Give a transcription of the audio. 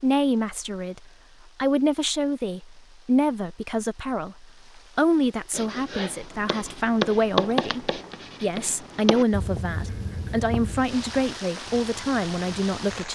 Nay, Master Ridd, I would never show thee, never because of peril. Only that so happens it thou hast found the way already. Yes, I know enough of that, and I am frightened greatly all the time when I do not look at